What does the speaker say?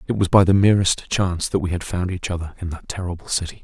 It was by the merest chance that we had found each other in that terrible city.